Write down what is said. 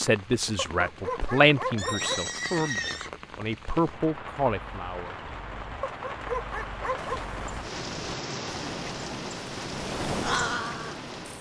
said Mrs. Rattle, planting herself firmly on a purple cauliflower.